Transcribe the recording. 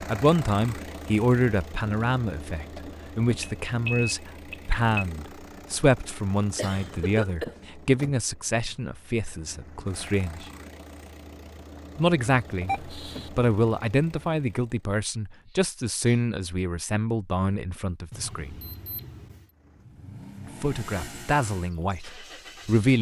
At one time, he ordered a panorama effect, in which the cameras panned, swept from one side to the other, giving a succession of faces at close range. Not exactly, but I will identify the guilty person just as soon as we are assembled down in front of the screen. Photograph dazzling white, revealing